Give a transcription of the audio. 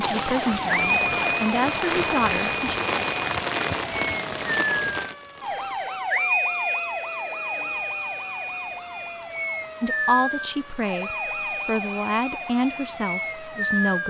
to the prison town, and as for his daughter, and all that she prayed for the lad and herself was no good.